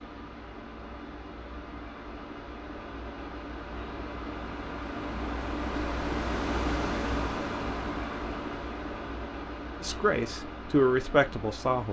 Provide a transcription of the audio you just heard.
Disgrace to a respectable Sahur.